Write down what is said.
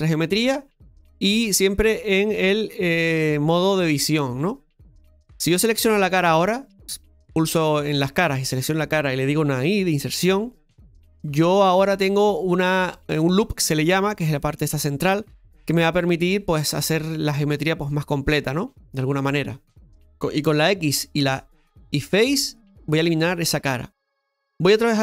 la geometría y siempre en el modo de visión, ¿no? Si yo selecciono la cara ahora, pulso en las caras y selecciono la cara y le digo una I de inserción, yo ahora tengo un loop que se le llama, que es la parte esta central, que me va a permitir pues hacer la geometría pues más completa, ¿no? De alguna manera. Y con la X y la face voy a eliminar esa cara. Voy otra vez